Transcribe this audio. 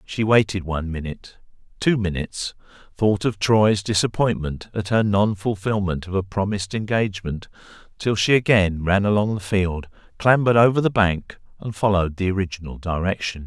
She waited 1 minute, 2 minutes, thought of Troy's disappointment at her non-fulfillment of a promised engagement, till she again ran along the field, clambered over the bank, and followed the original direction.